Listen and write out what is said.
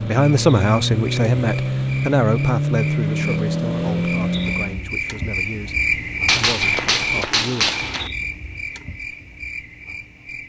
Behind the summer house in which they had met, a narrow path led through the shrubberies to an old part of the Grange which was never used, and was in fact half a ruin.